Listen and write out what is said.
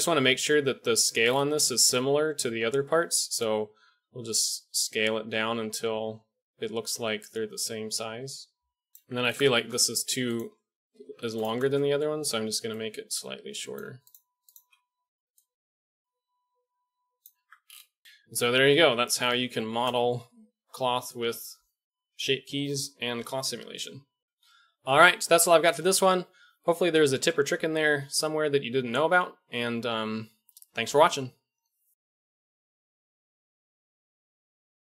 just want to make sure that the scale on this is similar to the other parts, so we'll just scale it down until it looks like they're the same size. And then I feel like this is longer than the other one, so I'm just going to make it slightly shorter. And so there you go. That's how you can model cloth with shape keys and cloth simulation. Alright, so that's all I've got for this one. Hopefully there's a tip or trick in there somewhere that you didn't know about, and thanks for watching.